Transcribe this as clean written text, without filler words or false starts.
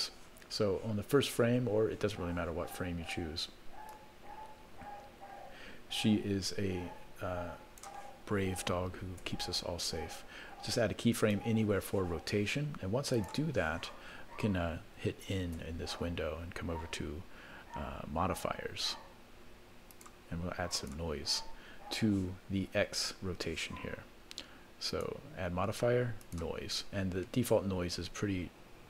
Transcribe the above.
So on the first frame, or it doesn't really matter what frame you choose, she is a brave dog who keeps us all safe. Just add a keyframe anywhere for rotation, and once I do that, I can hit in this window and come over to modifiers, and we'll add some noise to the X rotation here. So add modifier, noise, and the default noise is pretty